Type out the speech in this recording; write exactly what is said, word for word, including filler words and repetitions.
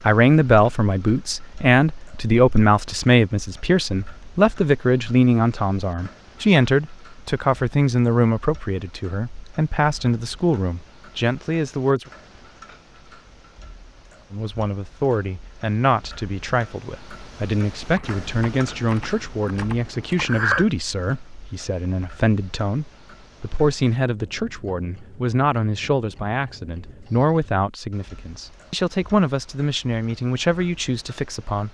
I rang the bell for my boots, and, to the open-mouthed dismay of Missus Pearson, left the vicarage leaning on Tom's arm. She entered, took off her things in the room appropriated to her, and passed into the schoolroom, gently as the words was one of authority, and not to be trifled with. "I didn't expect you would turn against your own churchwarden in the execution of his duties, sir," he said in an offended tone. The porcine head of the churchwarden was not on his shoulders by accident, nor without significance. "You shall take one of us to the missionary meeting, whichever you choose to fix upon,"